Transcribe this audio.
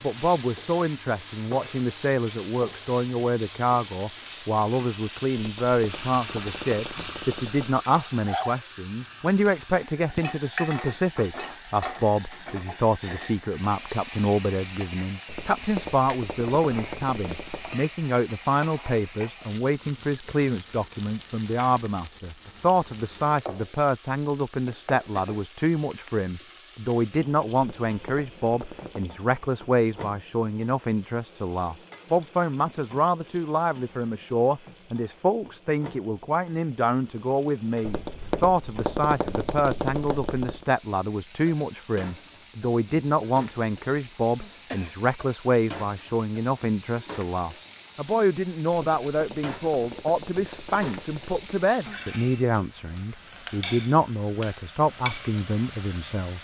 But Bob was so interested in watching the sailors at work stowing away the cargo while others were cleaning various parts of the ship that he did not ask many questions. "When do you expect to get into the Southern Pacific?" asked Bob, as he thought of the secret map Captain Obed had given him. Captain Spark was below in his cabin, making out the final papers and waiting for his clearance documents from the harbour master. The thought of the sight of the pair tangled up in the step ladder was too much for him, though he did not want to encourage Bob in his reckless ways by showing enough interest to laugh. Bob found matters rather too lively for him ashore, and his folks think it will quieten him down to go with me. The thought of the sight of the pair tangled up in the step ladder was too much for him, though he did not want to encourage Bob in his reckless ways by showing enough interest to laugh. "A boy who didn't know that without being told ought to be spanked and put to bed." But needed answering, he did not know where to stop asking them of himself.